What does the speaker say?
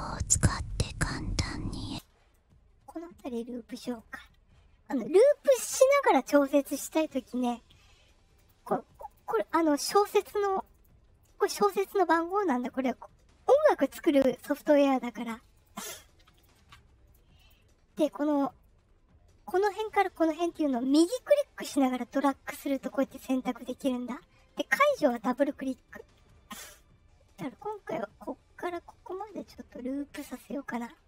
を使って簡単に。この辺りループしようか。ループしながら調節したいときね、これ、小説の番号なんだ。これ、音楽作るソフトウェアだから。で、この辺からこの辺っていうのを右クリックしながらドラッグするとこうやって選択できるんだ。で、解除はダブルクリック。だから今回はこっからここまでちょっとループさせようかな。